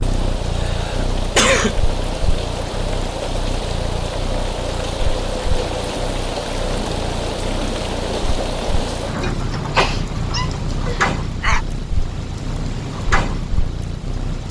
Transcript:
(no speech)